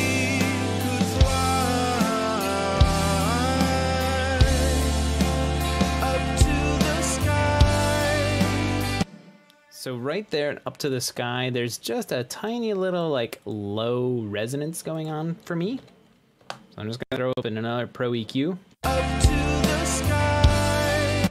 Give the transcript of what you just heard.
So right there, Up to the Sky, there's just a tiny little like low resonance going on for me. So I'm just gonna throw up in another Pro EQ.